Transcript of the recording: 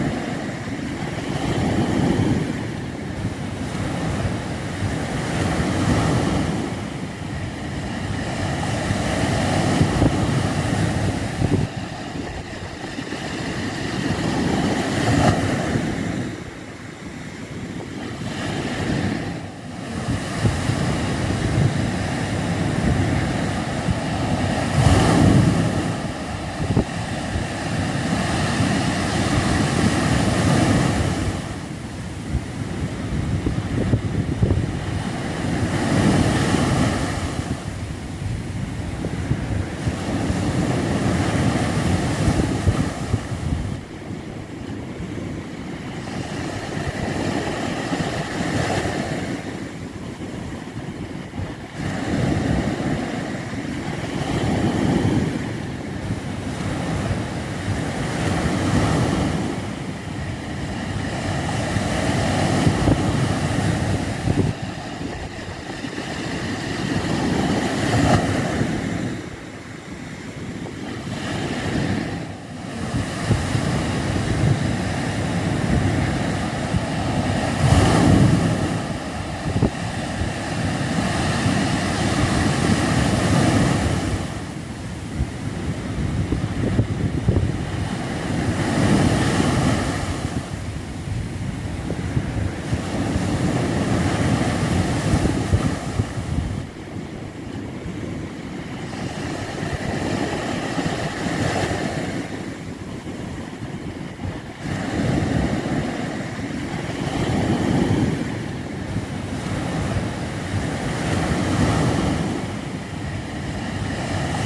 (no speech)